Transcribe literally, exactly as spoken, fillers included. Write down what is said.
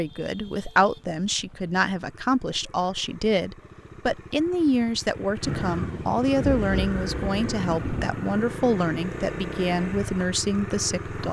good. Without them, she could not have accomplished all she did. But in the years that were to come, all the other learning was going to help that wonderful learning that began with nursing the sick dog.